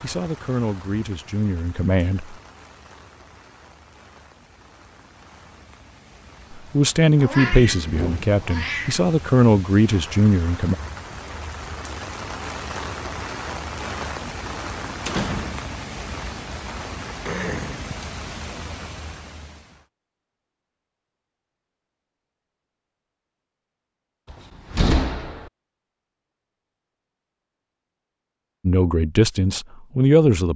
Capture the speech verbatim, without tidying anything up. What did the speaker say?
He saw the colonel greet his junior in command, who was standing a few paces behind the captain. He saw the colonel greet his junior in command, no great distance, when the others of the